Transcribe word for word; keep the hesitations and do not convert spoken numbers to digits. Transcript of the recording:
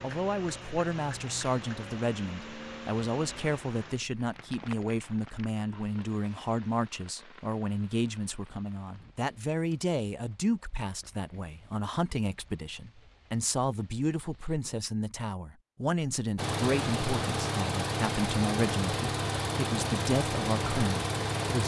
Although I was quartermaster sergeant of the regiment, I was always careful that this should not keep me away from the command when enduring hard marches or when engagements were coming on. That very day, a duke passed that way on a hunting expedition and saw the beautiful princess in the tower. One incident of great importance, however, happened to my regiment. It was the death of our colonel. It was